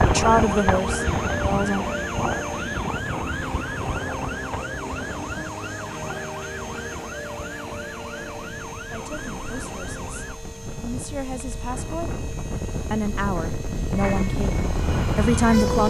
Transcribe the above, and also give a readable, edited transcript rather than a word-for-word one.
Schade behörst. Also. By taking post horses, Monsieur has his passport? In an hour, no one came. Every time the clock